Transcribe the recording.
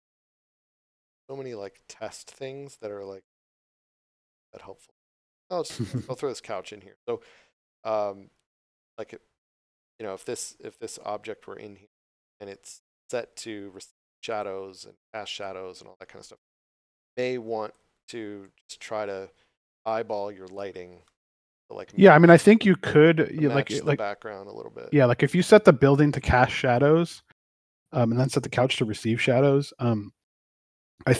so many like test things that are like that helpful. I'll throw this couch in here. So, like, you know, if this object were in here and it's set to receive shadows and cast shadows and all that kind of stuff, you may want to just try to eyeball your lighting. Like, yeah, I mean, I think you could like the background a little bit. Yeah, like if you set the building to cast shadows, and then set the couch to receive shadows, I